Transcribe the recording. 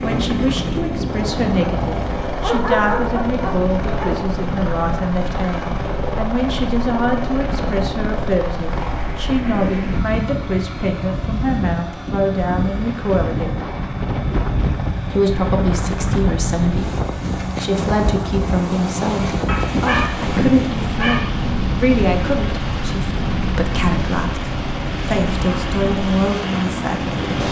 When she wished to express her negative, she darted and recoiled the quizzes in her right and left hand; and when she desired to express her affirmative, she, nodding, made the quiz pendant from her mouth flow down and recoil again. He was probably 60 or 70. She fled to keep from being silent. "Oh, I couldn't have fled. Really, I couldn't," she said. But Karen laughed. "Faith, those stories were more than I said.